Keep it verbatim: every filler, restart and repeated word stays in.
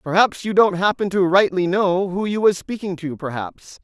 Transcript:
Perhaps you don't happen to rightly know who you was speaking to, perhaps.